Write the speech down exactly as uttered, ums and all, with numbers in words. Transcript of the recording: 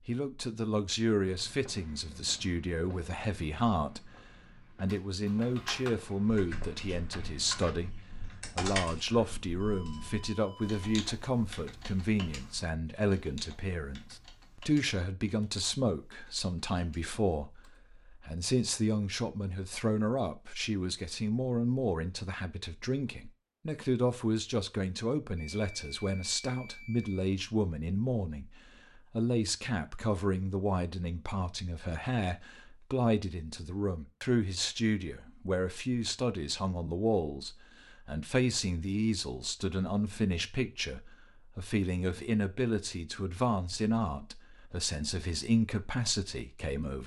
He looked at the luxurious fittings of the studio with a heavy heart, and it was in no cheerful mood that he entered his study, a large lofty room fitted up with a view to comfort, convenience and elegant appearance. Tusha had begun to smoke some time before, and since the young shopman had thrown her up, she was getting more and more into the habit of drinking. Nekhludoff was just going to open his letters when a stout, middle-aged woman in mourning, a lace cap covering the widening parting of her hair, glided into the room, through his studio, where a few studies hung on the walls, and facing the easel stood an unfinished picture, a feeling of inability to advance in art, a sense of his incapacity came over